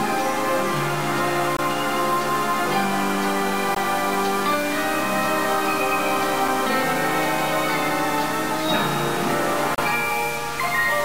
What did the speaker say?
(no speech)